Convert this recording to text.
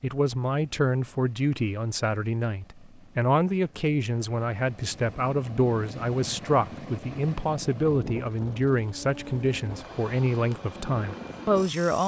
it was my turn for duty on Saturday night, and on the occasions when I had to step out of doors I was struck with the impossibility of enduring such conditions for any length of time.